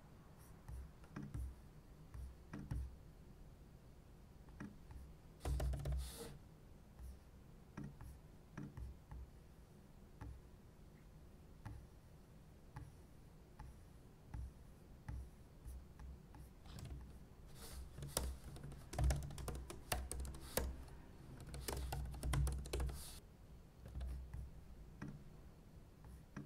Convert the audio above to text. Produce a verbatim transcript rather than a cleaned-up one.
(no speech)